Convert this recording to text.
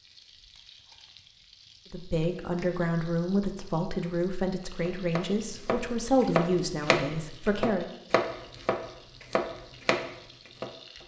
The big underground room with its vaulted roof and its great ranges, which were seldom used nowadays, for carrying